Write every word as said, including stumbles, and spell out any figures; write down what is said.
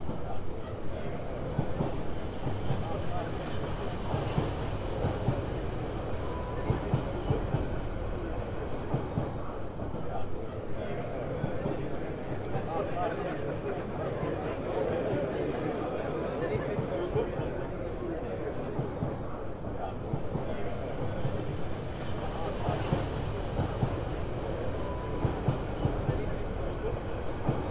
(no speech)